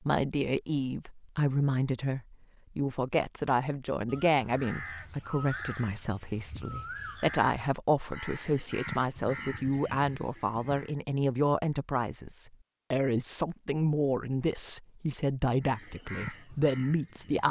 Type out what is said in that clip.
"My dear Eve," I reminded her, "you forget that I have joined the gang. I corrected myself hastily, that I have offered to associate myself with you and your father in any of your enterprises." "There is something more in this," he said didactically, "than meets the eye.